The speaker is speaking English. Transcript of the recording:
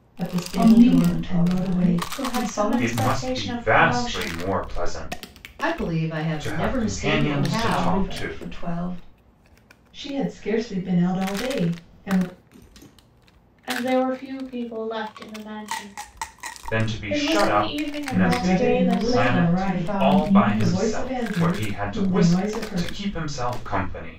At the stable door and rode away. It must be vastly more pleasant. I believe I have never seen a cow for 12. She had scarcely been out all day, and there were few people left in the mansion. Then to be shut up in a planet all by himself, where he had to whistle to keep himself company.